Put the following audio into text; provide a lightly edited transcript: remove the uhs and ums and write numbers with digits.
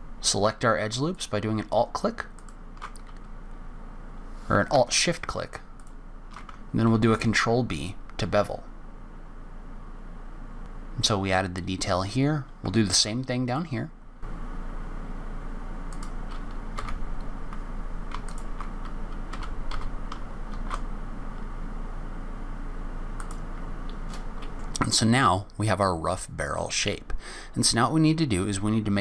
select our edge loops by doing an Alt-click, or an Alt-Shift-click, and then we'll do a Control-B to bevel. And so we added the detail here. We'll do the same thing down here. And so now we have our rough barrel shape. And so now what we need to do is we need to make